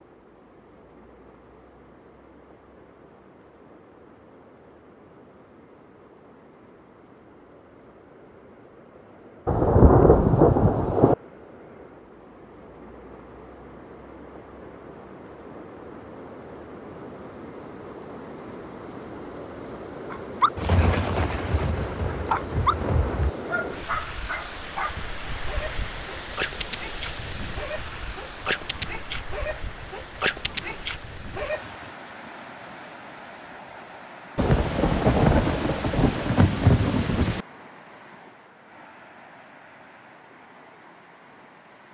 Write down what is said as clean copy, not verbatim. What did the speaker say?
(no speech)